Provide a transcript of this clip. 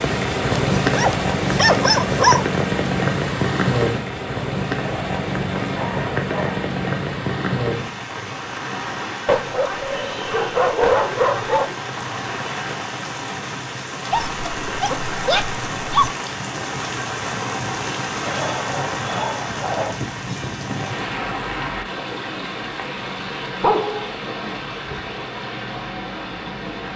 (no speech)